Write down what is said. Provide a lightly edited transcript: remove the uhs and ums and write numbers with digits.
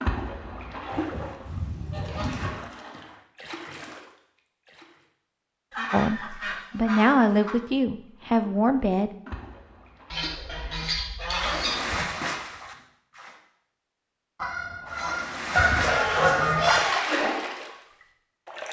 Oh, but now I live with you, have warm bed.